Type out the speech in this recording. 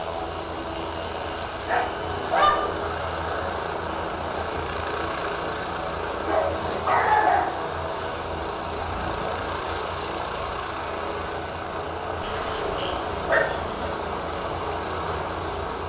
(no speech)